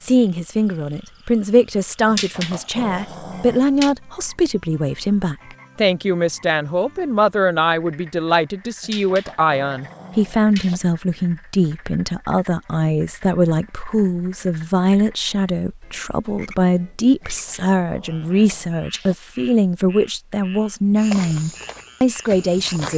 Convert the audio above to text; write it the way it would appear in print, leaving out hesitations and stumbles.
Seeing his finger on it, Prince Victor started from his chair, but Lanyard hospitably waved him back. "Thank you, Miss Stanhope, and Mother and I would be delighted to see you at Ion." He found himself looking deep into other eyes that were like pools of violet shadow, troubled by a deep surge and resurge of feeling for which there was no name. Ice gradations